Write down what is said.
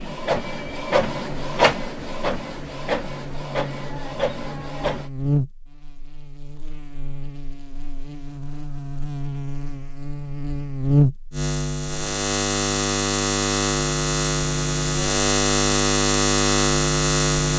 (no speech)